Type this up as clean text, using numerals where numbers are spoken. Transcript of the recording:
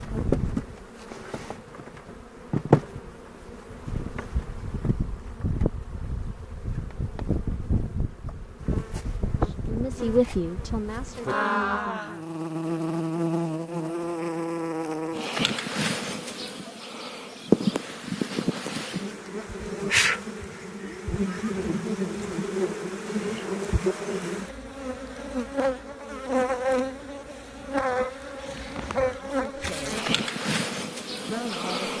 Missy with you till master. No.